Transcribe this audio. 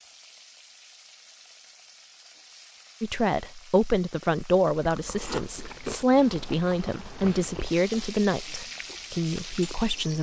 He tread, opened the front door without assistance, slammed it behind him, and disappeared into the night, asking a few questions